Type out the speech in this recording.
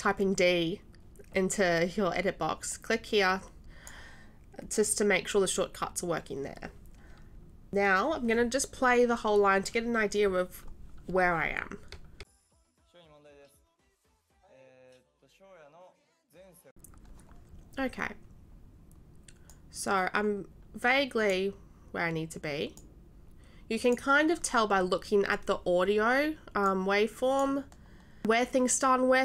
typing D into your edit box, click here just to make sure the shortcuts are working there. Now I'm going to just play the whole line to get an idea of where I am. Okay, so I'm vaguely where I need to be. You can kind of tell by looking at the audio waveform where things start and where